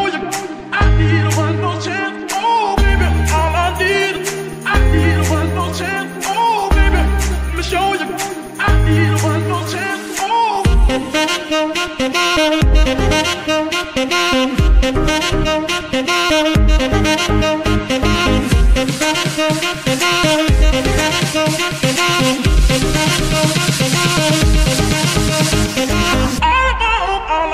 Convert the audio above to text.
(no speech)